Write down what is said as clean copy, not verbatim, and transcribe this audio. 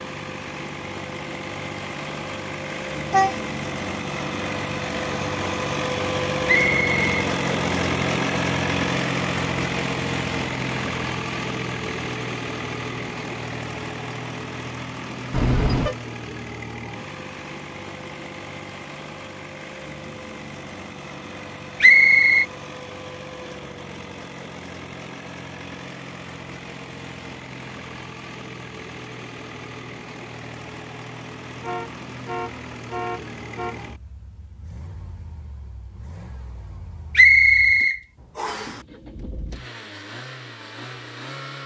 (no speech)